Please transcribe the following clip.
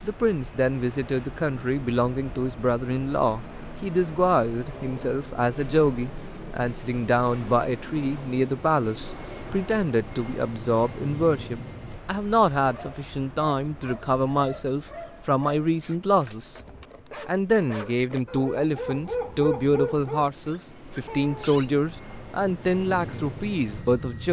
The prince then visited the country belonging to his brother-in-law. He disguised himself as a jogi and, sitting down by a tree near the palace, pretended to be absorbed in worship. I have not had sufficient time to recover myself from my recent losses. And then gave them 2 elephants, 2 beautiful horses, 15 soldiers, and 10 lakhs rupees worth of jewelry.